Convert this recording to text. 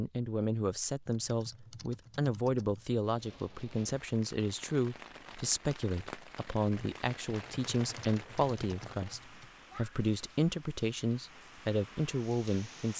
and women who have set themselves with unavoidable theological preconceptions, it is true, to speculate upon the actual teachings and quality of Christ, have produced interpretations that have interwoven in